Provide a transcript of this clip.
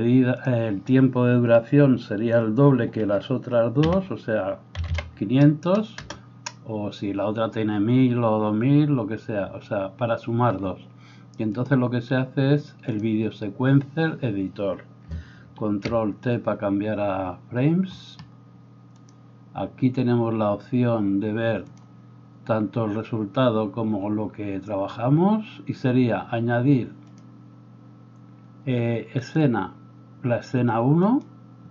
El tiempo de duración sería el doble que las otras dos, o sea, 500, o si la otra tiene 1000 o 2000, lo que sea, o sea, para sumar dos. Y entonces lo que se hace es el Video Sequencer Editor. Control T para cambiar a frames. Aquí tenemos la opción de ver tanto el resultado como lo que trabajamos, y sería añadir escena, la escena 1,